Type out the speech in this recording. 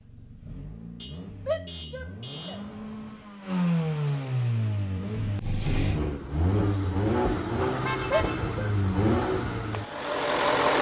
Mr. Peter! Mr. Peter!